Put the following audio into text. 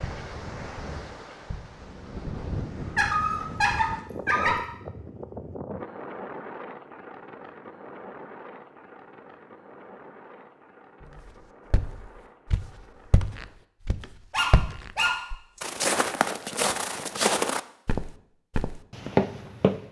(no speech)